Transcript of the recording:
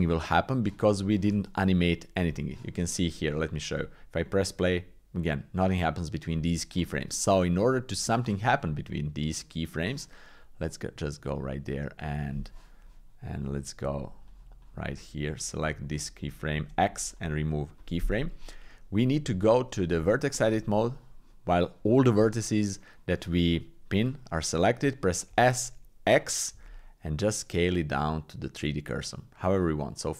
will happen because we didn't animate anything. You can see here, let me show. If I press play, again, nothing happens between these keyframes. So in order to something happen between these keyframes, let's just go right there and let's go right here, select this keyframe X and remove keyframe. We need to go to the vertex edit mode while all the vertices that we pin are selected, press S, X, and just scale it down to the 3D cursor, however we want. So